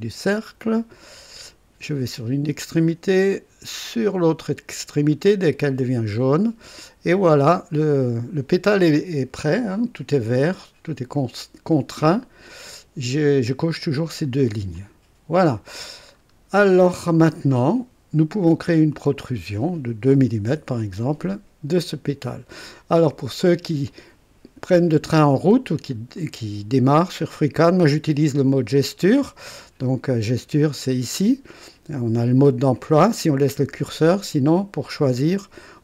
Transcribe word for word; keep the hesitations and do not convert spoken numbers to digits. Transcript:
du cercle. Je vais sur une extrémité, sur l'autre extrémité dès qu'elle devient jaune. Et voilà, le, le pétale est, est prêt, hein, tout est vert, tout est con, contraint. Je, je coche toujours ces deux lignes. Voilà. Alors maintenant, nous pouvons créer une protrusion de deux millimètres par exemple de ce pétale. Alors pour ceux qui prennent de train en route ou qui, qui démarrent sur FreeCAD, moi j'utilise le mode gesture. Donc euh, gesture c'est ici. On a le mode d'emploi si on laisse le curseur. Sinon pour choisir